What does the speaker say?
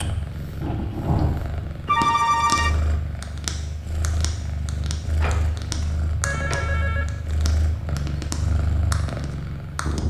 (no speech)